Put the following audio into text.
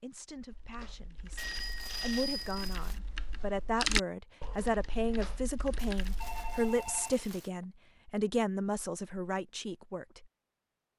instant of passion, he said, and would have gone on. But at that word, as at a pang of physical pain, her lips stiffened again, and again the muscles of her right cheek worked.